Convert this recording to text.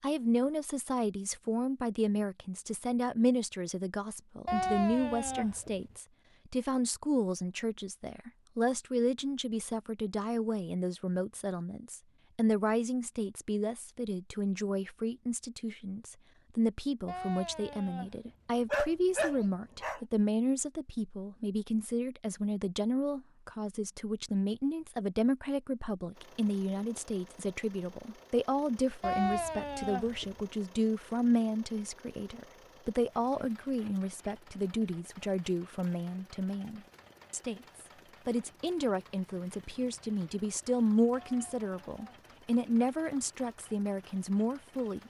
I have known of societies formed by the Americans to send out ministers of the gospel into the new western states, to found schools and churches there, lest religion should be suffered to die away in those remote settlements, and the rising states be less fitted to enjoy free institutions than the people from which they emanated. I have previously remarked that the manners of the people may be considered as one of the general causes to which the maintenance of a democratic republic in the United States is attributable. They all differ in respect to the worship which is due from man to his Creator, but they all agree in respect to the duties which are due from man to man. States, but its indirect influence appears to me to be still more considerable, and it never instructs the Americans more fully